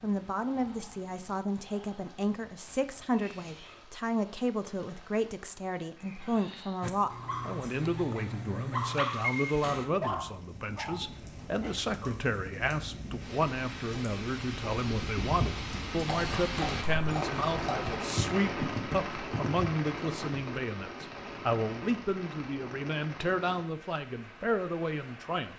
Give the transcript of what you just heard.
From the bottom of the sea I saw them take up an anchor of 600 weight, tying a cable to it with great dexterity and pulling it from a rock. I went into the waiting room and sat down with a lot of others on the benches, and the secretary asked one after another to tell him what they wanted. For my trip to the cannon's mouth, I will sweep up among the glistening bayonets. I will leap into the arena and tear down the flag and bear it away in triumph.